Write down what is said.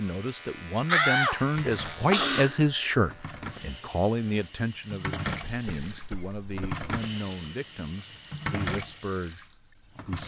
noticed that one of them turned as white as his shirt, and calling the attention of his companions to one of the unknown victims, he whispered: "You